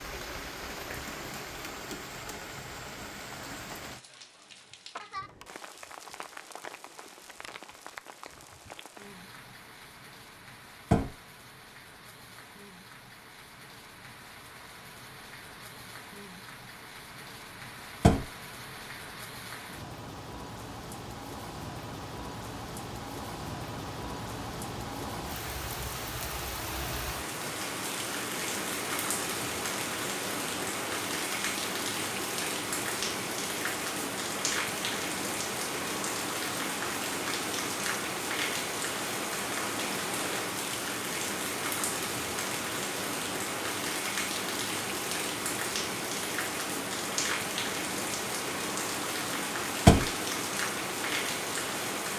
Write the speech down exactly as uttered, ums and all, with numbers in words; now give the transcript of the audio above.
(no speech)